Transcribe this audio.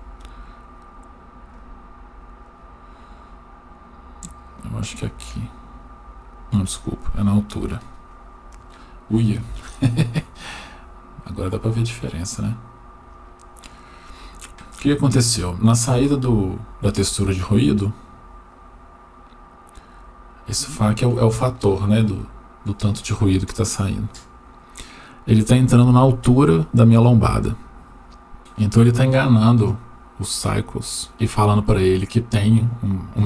Eu acho que aqui. Não, desculpa, é na altura. Uia. Agora dá pra ver a diferença, né? O que aconteceu? Na saída da textura de ruído, esse FAC é o fator, né, do tanto de ruído que está saindo. Ele está entrando na altura da minha lombada. Então ele está enganando os cycles e falando para ele que tem um